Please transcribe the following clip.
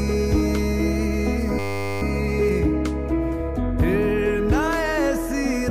(no speech)